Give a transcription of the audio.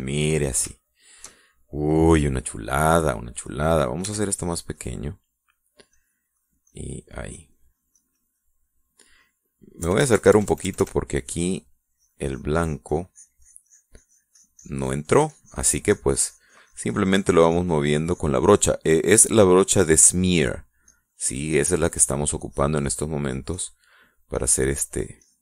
Mire así. Uy, una chulada, una chulada. Vamos a hacer esto más pequeño. Y ahí. Me voy a acercar un poquito porque aquí el blanco no entró. Así que pues simplemente lo vamos moviendo con la brocha. Es la brocha de Smear. Sí, esa es la que estamos ocupando en estos momentos para hacer este